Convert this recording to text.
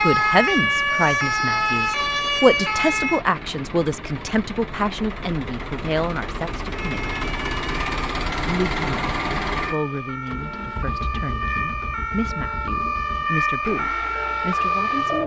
"Good heavens!" cried Miss Matthews, "what detestable actions will this contemptible passion of envy prevail on our sex to commit!" Lizzie, vulgarly named the first turnkey, Miss Matthews, Mr. Booth, Mr. Robinson